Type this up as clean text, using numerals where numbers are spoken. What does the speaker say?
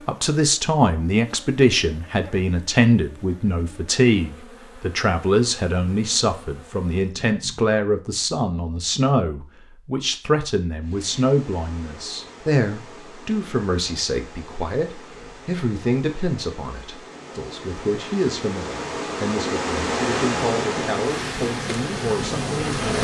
Up to this time, the expedition had been attended with no fatigue. The travellers had only suffered from the intense glare of the sun on the snow, which threatened them with snow blindness. "There, do for mercy's sake be quiet. Everything depends upon it." Those with which he is familiar, and Mr. Flint would have been called a coward, poltroon, or something